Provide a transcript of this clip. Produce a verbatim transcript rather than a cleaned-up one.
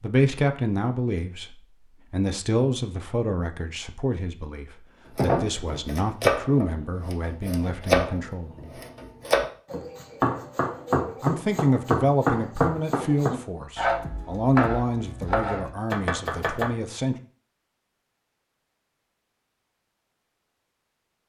The base captain now believes, and the stills of the photo records support his belief, that this was not the crew member who had been left in the control room. I'm thinking of developing a permanent field force along the lines of the regular armies of the twentieth century.